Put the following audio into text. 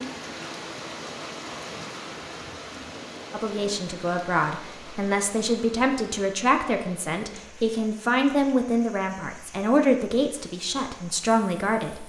Obligation to go abroad, unless they should be tempted to retract their consent, he confined them within the ramparts, and ordered the gates to be shut and strongly guarded.